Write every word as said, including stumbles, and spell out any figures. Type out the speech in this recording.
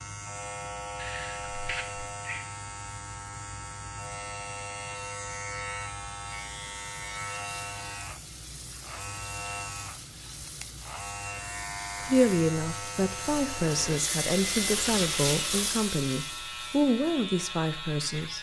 Clearly enough that five persons had entered the saddle bowl in company. Who were these five persons?